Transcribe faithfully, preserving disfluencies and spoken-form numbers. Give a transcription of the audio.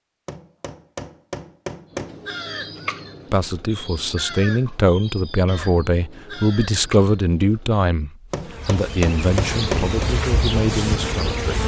Capacity for sustaining tone to the pianoforte will be discovered in due time, and that the invention probably will be made in this country.